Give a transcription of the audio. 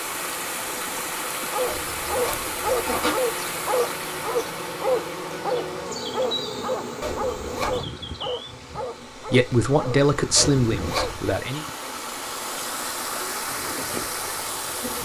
Yet with what delicate slim limbs, without any...